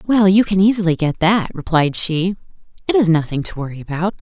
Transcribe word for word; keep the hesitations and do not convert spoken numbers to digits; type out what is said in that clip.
"Well, you can easily get that," replied she. "It is nothing to worry about.